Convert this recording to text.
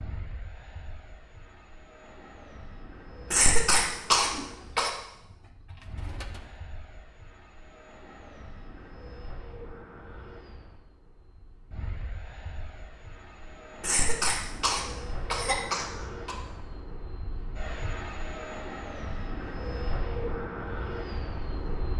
(no speech)